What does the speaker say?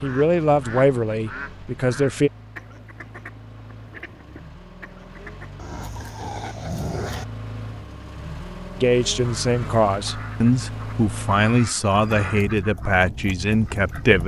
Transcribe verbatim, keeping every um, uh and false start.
He really loved Waverly because their feet. Engaged in the same cause. Who finally saw the hated Apaches in captivity.